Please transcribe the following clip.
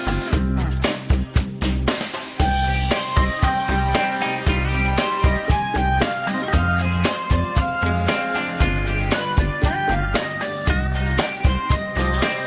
(no speech)